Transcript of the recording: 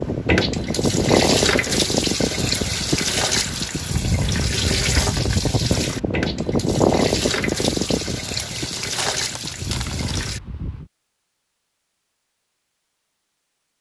(no speech)